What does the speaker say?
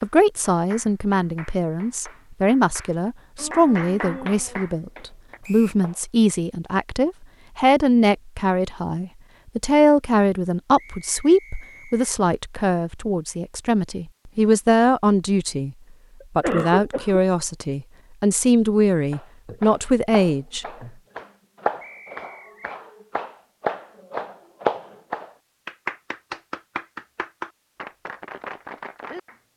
Of great size and commanding appearance, very muscular, strongly though gracefully built, movements easy and active, head and neck carried high, the tail carried with an upward sweep with a slight curve towards the extremity. He was there on duty, but without curiosity, and seemed weary, not with age.